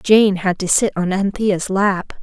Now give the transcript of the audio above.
Jane had to sit on Anthea's lap,